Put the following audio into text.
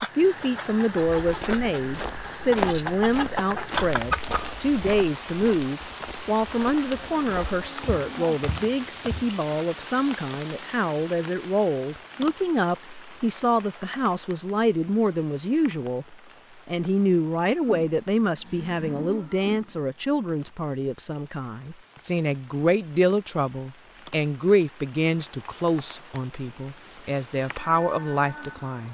A few feet from the door was the maid, sitting with limbs outspread, too dazed to move, while from under the corner of her skirt rolled a big, sticky ball of some kind that howled as it rolled. Looking up, he saw that the house was lighted more than was usual, and he knew right away that they must be having a little dance or a children's party of some kind. Seen a great deal of trouble, and grief begins to close on people as their power of life declines.